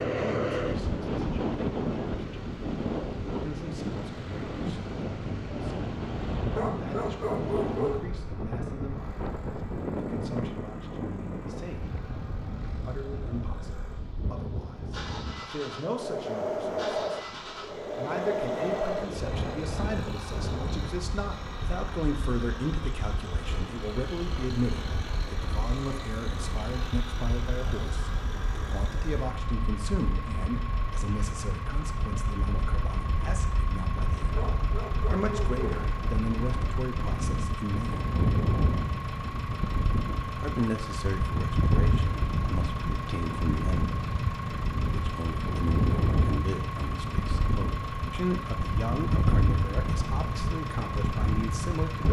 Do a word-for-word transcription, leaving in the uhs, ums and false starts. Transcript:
There is no such universal necessity. Neither can any preconception be assigned of a necessity which exists not. Without going further into the calculation, it will readily be admitted that the volume of air inspired and expired by a horse, the quantity of oxygen consumed, and, as a necessary consequence, the amount of carbonic acid taken out by the air, are much greater than in the respiratory process in man. Carbon necessary for respiration must be obtained from the animals, which only can live on the space of the young of carnivora is obviously accomplished by means similar to